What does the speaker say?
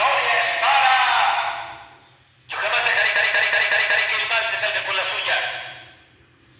(no speech)